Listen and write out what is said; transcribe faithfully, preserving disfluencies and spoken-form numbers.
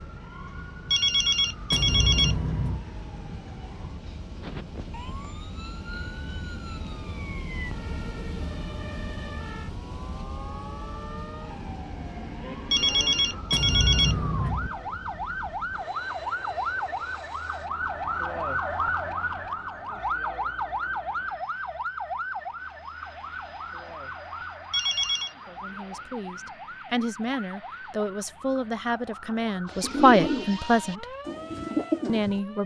Pleased, and his manner, though it was full of the habit of command, was quiet and pleasant. Nanny,